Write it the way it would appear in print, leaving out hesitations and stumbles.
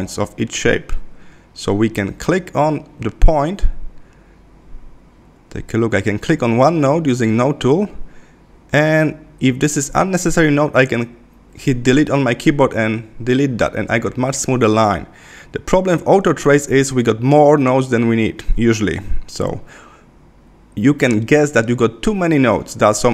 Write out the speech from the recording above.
of each shape. So we can click on the point. Take a look, I can click on one node using node tool, and if this is unnecessary node, I can hit delete on my keyboard and delete that, and I got much smoother line. The problem with auto trace is we got more nodes than we need usually. So you can guess that you got too many nodes. There are some